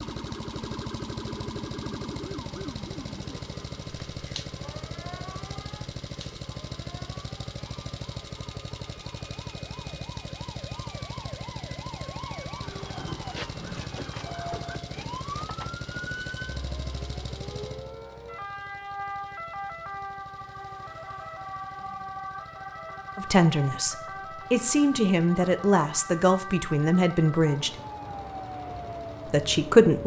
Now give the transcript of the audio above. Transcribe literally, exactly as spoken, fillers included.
Of tenderness. It seemed to him that at last the gulf between them had been bridged, that she couldn't